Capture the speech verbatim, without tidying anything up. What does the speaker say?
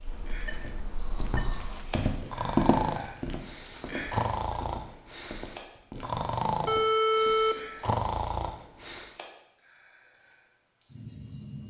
(no speech)